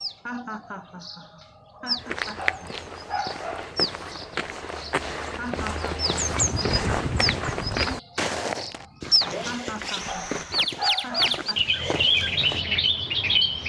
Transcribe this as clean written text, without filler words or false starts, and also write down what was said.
(no speech)